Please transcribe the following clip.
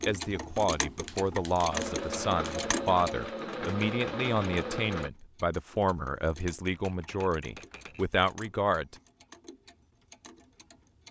as the equality before the laws of the son with the father, immediately on the attainment by the former of his legal majority, without regard